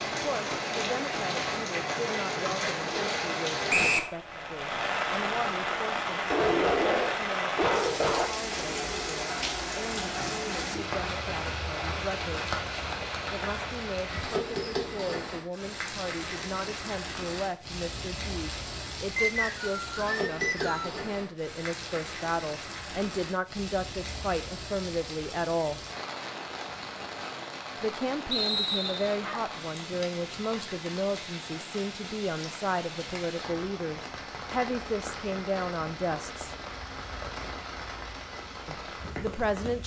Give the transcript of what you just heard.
Of course, the Democratic leaders did not welcome the first few years unexpectedly, and one was forced into the Democratic Party's record. It must be made perfectly clear that the Woman's Party did not attempt to elect Mr. Hughes. It did not feel strong enough to back a candidate in its first battle, and did not conduct its fight affirmatively at all. The campaign became a very hot one, during which most of the militancy seemed to be on the side of the political leaders. Heavy fists came down on desks. The president